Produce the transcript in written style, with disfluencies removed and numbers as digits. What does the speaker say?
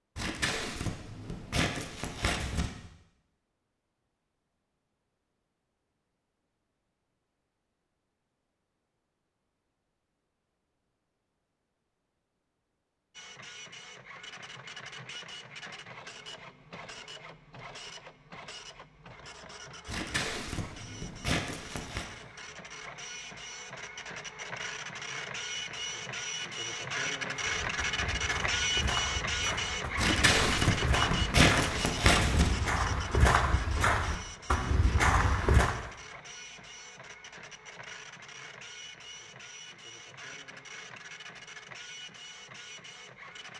(no speech)